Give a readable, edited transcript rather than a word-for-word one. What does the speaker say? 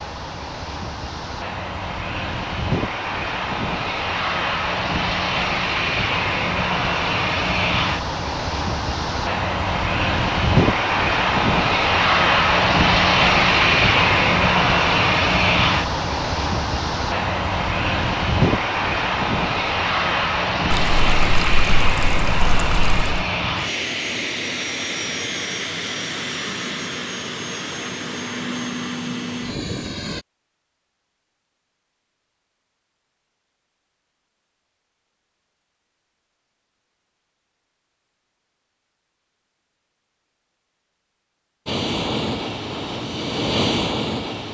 (no speech)